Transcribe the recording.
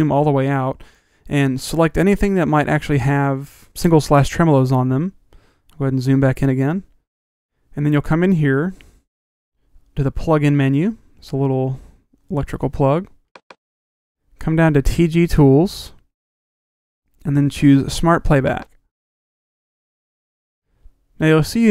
zoom all the way out and select anything that might actually have single/slash tremolos on them. Go ahead and zoom back in again. And then you'll come in here to the plugin menu. It's a little electrical plug. Come down to TG Tools and then choose Smart Playback. Now you'll see